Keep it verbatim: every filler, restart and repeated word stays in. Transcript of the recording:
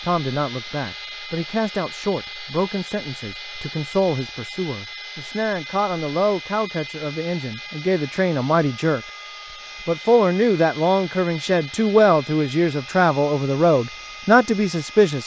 Tom did not look back, but he cast out short, broken sentences to console his pursuer. The snag caught on the low cowcatcher of the engine and gave the train a mighty jerk. But Fuller knew that long curving shed too well through his years of travel over the road not to be suspicious